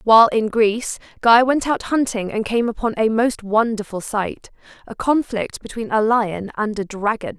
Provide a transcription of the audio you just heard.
While in Greece, Guy went out hunting and came upon a most wonderful sight, a conflict between a lion and a dragon.